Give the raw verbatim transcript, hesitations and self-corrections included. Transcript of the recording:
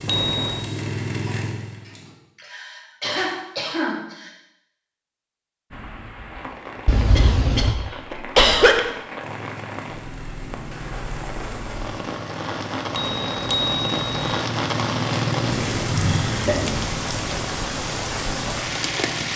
(no speech)